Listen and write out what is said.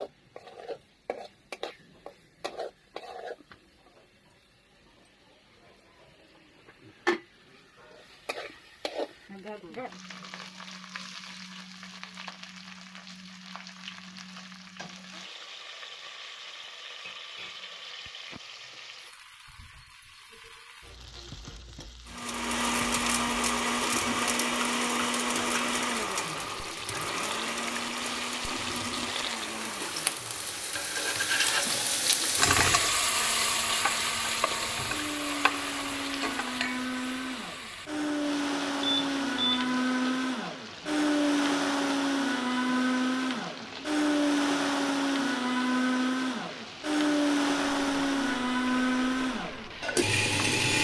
Agak-agak.